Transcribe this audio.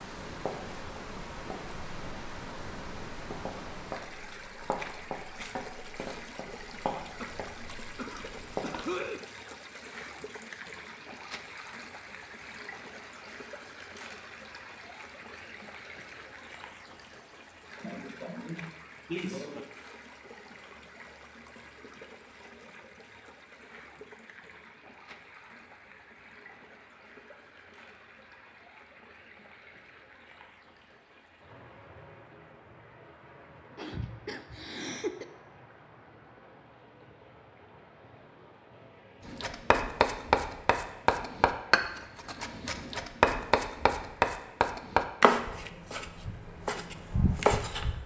Please.